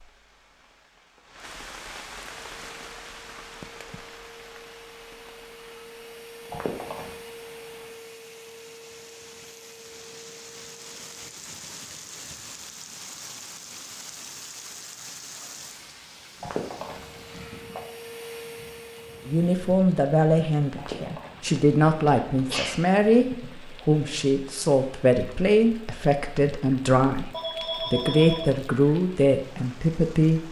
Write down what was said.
Uniform the ballet handed him. She did not like Princess Mary, whom she thought very plain, affected and dry. The greater grew their antipathy,